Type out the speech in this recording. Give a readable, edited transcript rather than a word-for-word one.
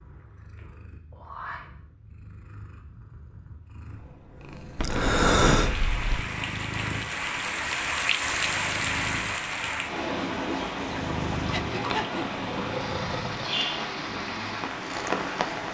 (no speech)